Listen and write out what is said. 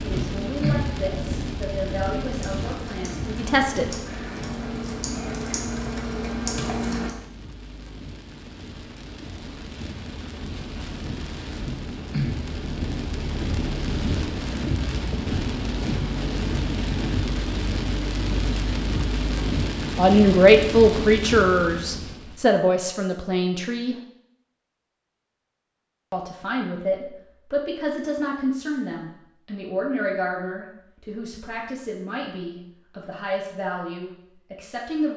is moving like this, then the evaluous outdoor plants can be tested. Ungrateful creatures, said a voice from the plane tree. All to find with it, but because it does not concern them, and the ordinary gardener, to whose practice it might be of the highest value, accepting the